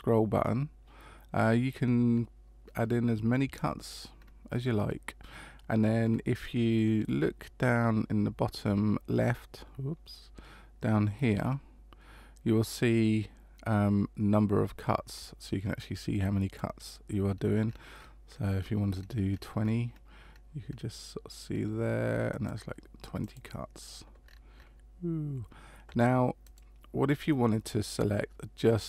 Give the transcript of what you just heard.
scroll button, you can add in as many cuts as you like. And then if you look down in the bottom left, down here, you will see number of cuts, so you can actually see how many cuts you are doing. So if you wanted to do 20, you could just sort of see there, and that's like 20 cuts. Ooh. Now, what if you wanted to select just